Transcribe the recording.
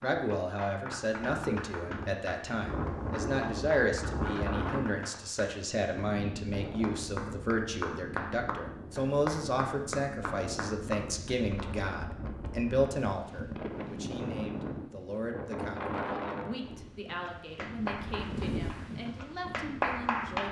Raguel, however, said nothing to him at that time, as not desirous to be any hindrance to such as had a mind to make use of the virtue of their conductor. So Moses offered sacrifices of thanksgiving to God, and built an altar, which he named the Lord the God. Wept the alligator when they came to him, and left him feeling joyful.